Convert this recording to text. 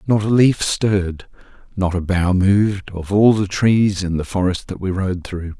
Not a leaf stirred, not a bough moved of all the trees in the forest that we rode through.